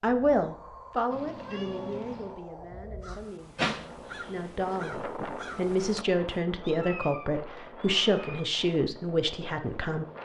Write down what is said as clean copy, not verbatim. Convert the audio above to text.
I will. Follow it, and in a year you'll be a man and not a mule. Now, Dolly. And Mrs. Joe turned to the other culprit, who shook in his shoes and wished he hadn't come.